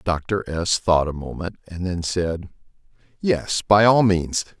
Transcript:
Dr. S. thought a moment and then said, "Yes, by all means.